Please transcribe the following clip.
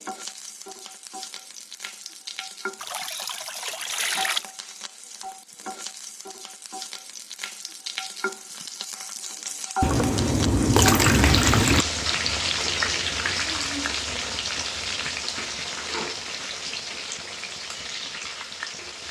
(no speech)